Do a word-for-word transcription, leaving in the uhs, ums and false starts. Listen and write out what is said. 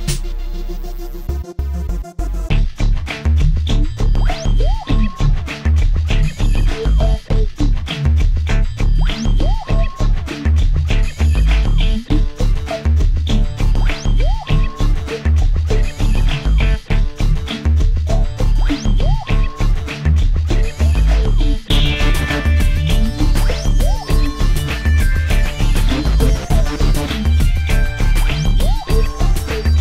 (no speech)